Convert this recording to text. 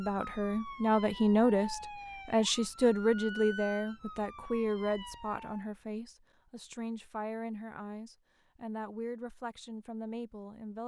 about her now that he noticed, as she stood rigidly there with that queer red spot on her face, a strange fire in her eyes, and that weird reflection from the maple enveloping